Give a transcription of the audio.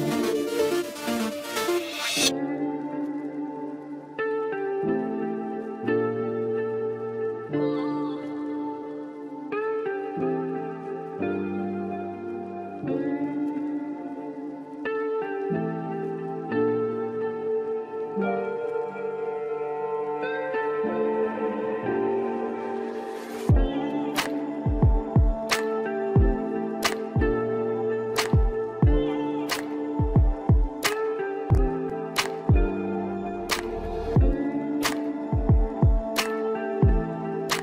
(no speech)